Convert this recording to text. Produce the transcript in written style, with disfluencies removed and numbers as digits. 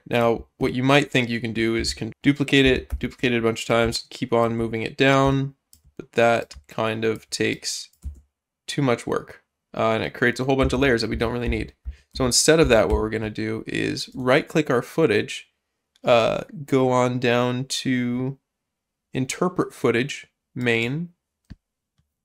Now, what you might think you can do is duplicate it a bunch of times, keep on moving it down, but that kind of takes too much work, and it creates a whole bunch of layers that we don't really need. So instead of that, what we're going to do is right-click our footage, go on down to Interpret Footage, Main,